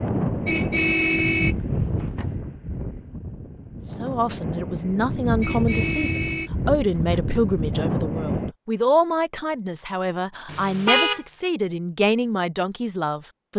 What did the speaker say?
So often that it was nothing uncommon to see them, Odin made a pilgrimage over the world. With all my kindness, however, I never succeeded in gaining my donkey's love.